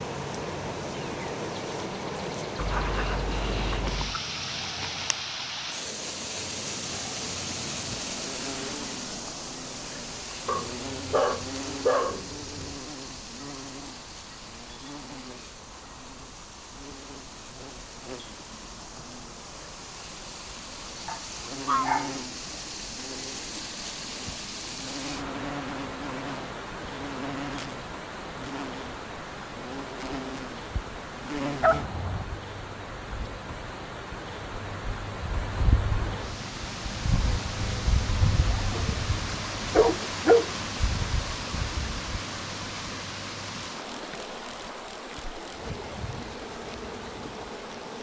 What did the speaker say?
(no speech)